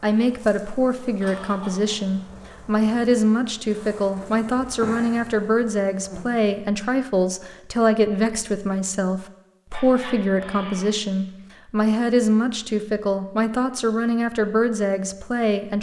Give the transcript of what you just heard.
I make but a poor figure at composition. My head is much too fickle. My thoughts are running after birds' eggs, play, and trifles, till I get vexed with myself. Poor figure at composition. My head is much too fickle. My thoughts are running after birds' eggs, play, and